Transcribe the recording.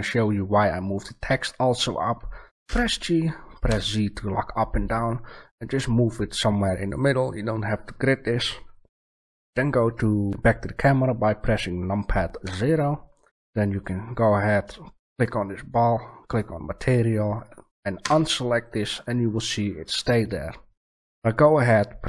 show you why I moved the text also up. Press G, press Z to lock up and down, and just move it somewhere in the middle. You don't have to grid this. Then go back to the camera by pressing numpad 0. Then you can go ahead, click on this ball, click on material, and unselect this, and you will see it stay there. Now go ahead,